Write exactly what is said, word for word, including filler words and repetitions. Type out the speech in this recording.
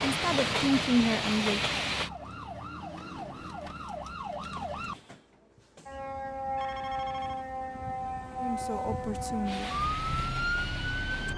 instead of pinching her and I'm so opportune.